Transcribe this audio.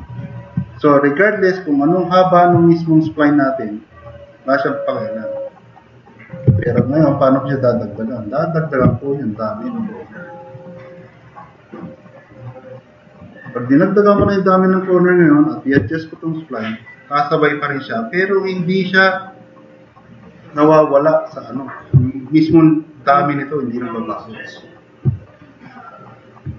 So, regardless kung anong haba ng mismong spline natin, wala siyang pakialam. Pero ngayon, paano ko siya dadagdagan? Dadagdagan po yung dami ng corner. Pag dinagdagan ko na yung dami ng corner ngayon at i-adjust ko itong spline, kasabay pa rin siya. Pero hindi siya nawawala sa ano. Mismong dami nito, hindi nababago.